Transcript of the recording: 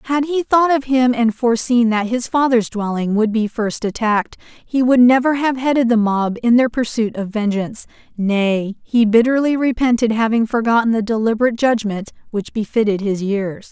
Had he thought of him and foreseen that his father's dwelling would be first attacked, he would never have headed the mob in their pursuit of vengeance. Nay, he bitterly repented having forgotten the deliberate judgment which befitted his years.